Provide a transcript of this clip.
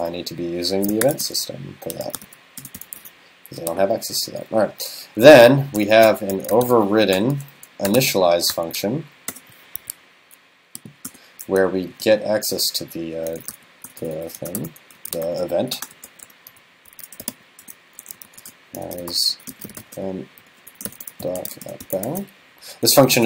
I need to be using the event system for that, because I don't have access to that. Alright, then we have an overridden initialize function where we get access to the event as event.bang. This function